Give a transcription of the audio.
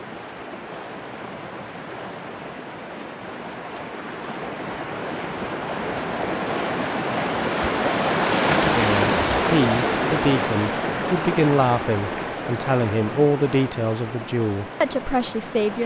He would begin laughing and telling him all the details of the duel. Such a precious savior.